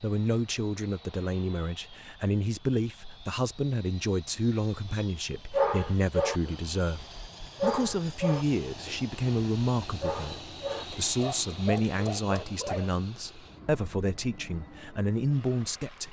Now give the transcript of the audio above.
There were no children of the Delaney marriage, and in his belief, the husband had enjoyed too long a companionship he had never truly deserved. In the course of a few years, she became a remarkable girl, the source of many anxieties to the nuns, ever for their teaching, and an inborn skeptic